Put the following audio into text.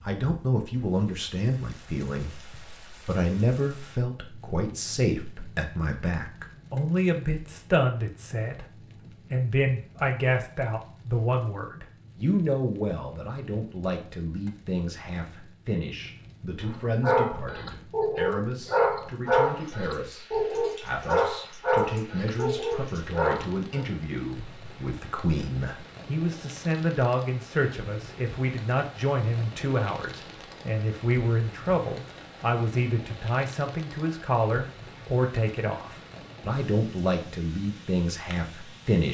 I don't know if you will understand my feeling, but I never felt quite safe at my back." "Only a bit stunned," it said, and then I gasped out the one word. "You know well that I don't like to leave things half finished." The two friends departed, Aramis to return to Paris, Athos to take measures preparatory to an interview with the Queen. He was to send the dog in search of us if we did not join him in 2 hours, and if we were in trouble I was either to tie something to his collar or take it off. "I don't like to leave things half finished."